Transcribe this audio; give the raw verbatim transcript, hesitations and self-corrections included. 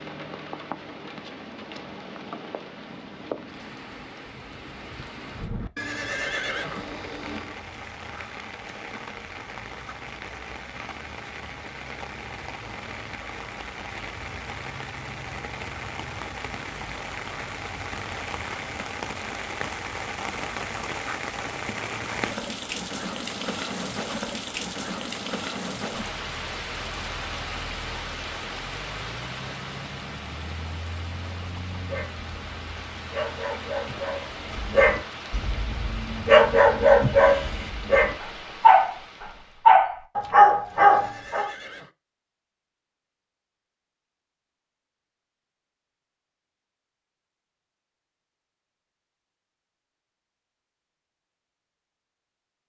(no speech)